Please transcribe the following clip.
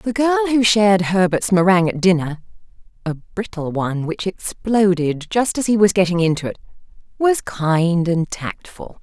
The girl who shared Herbert's meringue at dinner, a brittle one which exploded just as he was getting into it, was kind and tactful.